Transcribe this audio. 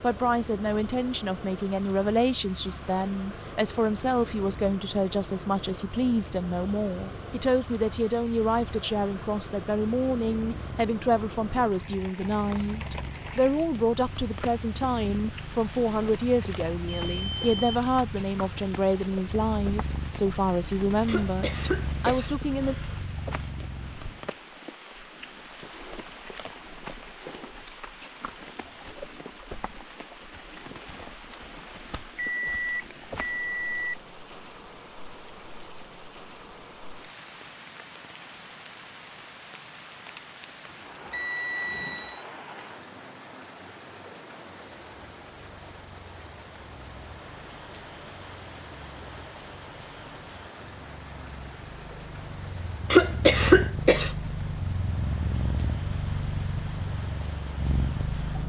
But Bryce had no intention of making any revelations just then. As for himself, he was going to tell just as much as he pleased and no more. He told me that he had only arrived at Charing Cross that very morning, having travelled from Paris during the night. They're all brought up to the present time, from 400 years ago nearly. He had never heard the name of John Braden in his life, so far as he remembered. I was looking in the...